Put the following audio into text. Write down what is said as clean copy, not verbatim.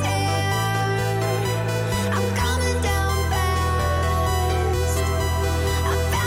(no speech)